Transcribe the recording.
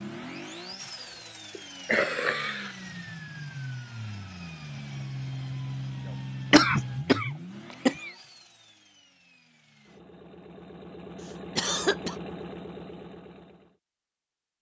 (no speech)